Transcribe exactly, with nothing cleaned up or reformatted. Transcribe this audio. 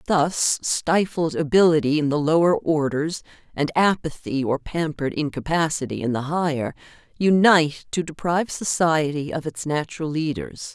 thus stifled ability in the lower orders and apathy or pampered incapacity in the higher, unite to deprive society of its natural leaders.